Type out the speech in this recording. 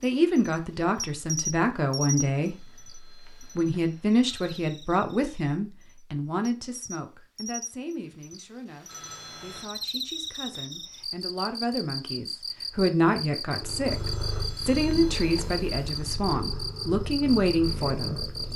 They even got the doctor some tobacco one day when he had finished what he had brought with him and wanted to smoke. And that same evening, sure enough, they saw Chi-Chi's cousin and a lot of other monkeys who had not yet got sick, sitting in the trees by the edge of a swamp, looking and waiting for them.